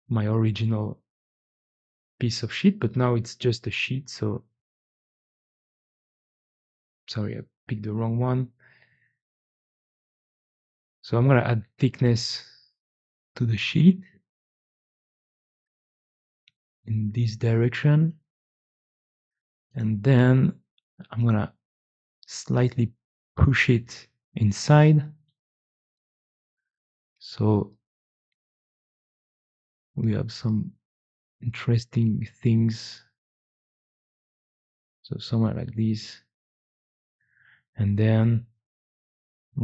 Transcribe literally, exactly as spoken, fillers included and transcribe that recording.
my original piece of sheet, but now it's just a sheet. So sorry, I picked the wrong one. So I'm going to add thickness to the sheet in this direction. And then I'm going to slightly push it inside. So we have some interesting things. So somewhere like this. And then